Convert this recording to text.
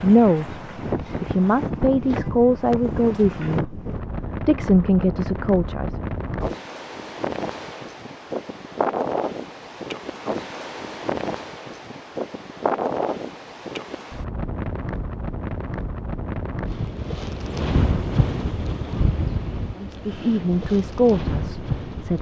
No. If you must pay these calls, I will go with you. Dixon can get us a coach, I suppose. This evening to escort us, said